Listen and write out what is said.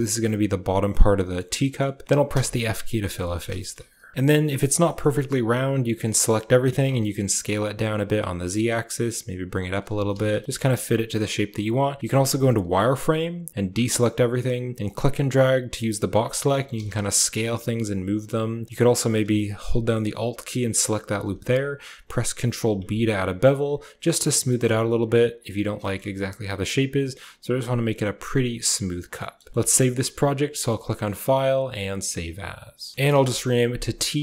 This is going to be the bottom part of the teacup. Then I'll press the F key to fill a face there. And then if it's not perfectly round, you can select everything and you can scale it down a bit on the Z-axis, maybe bring it up a little bit, just kind of fit it to the shape that you want. You can also go into wireframe and deselect everything and click and drag to use the box select. You can kind of scale things and move them. You could also maybe hold down the Alt key and select that loop there, press Ctrl B to add a bevel just to smooth it out a little bit if you don't like exactly how the shape is. So I just want to make it a pretty smooth cut. Let's save this project, so I'll click on File and Save As. And I'll just rename it to